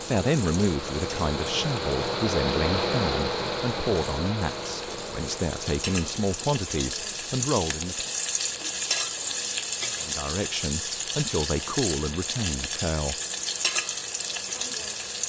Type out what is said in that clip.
They are then removed with a kind of shovel resembling a fan and poured on mats, whence they are taken in small quantities and rolled in the direction until they cool and retain the curl.